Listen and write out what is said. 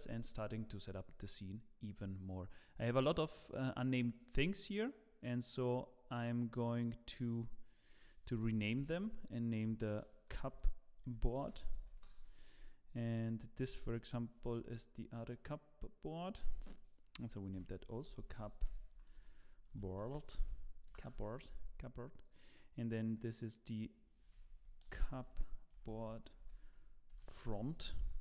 and starting to set up the scene even more. I have a lot of unnamed things here, and so I'm going to rename them and name the cupboard. And this, for example, is the other cupboard. And so we name that also cupboard. And then this is the cupboard front.